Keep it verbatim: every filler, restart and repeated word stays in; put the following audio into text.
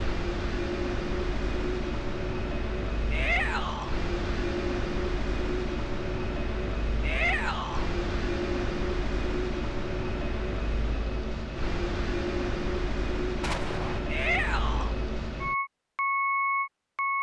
(no speech)